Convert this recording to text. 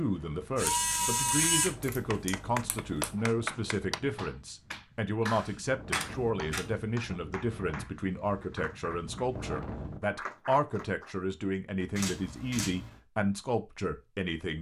than the first, but degrees of difficulty constitute no specific difference, and you will not accept it surely as a definition of the difference between architecture and sculpture, that architecture is doing anything that is easy, and sculpture anything